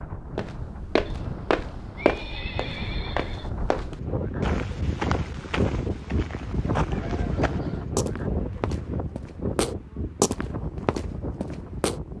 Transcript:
(no speech)